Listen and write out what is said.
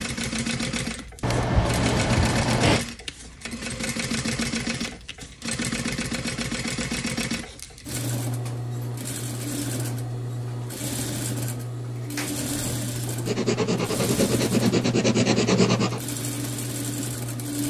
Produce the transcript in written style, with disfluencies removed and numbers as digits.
(no speech)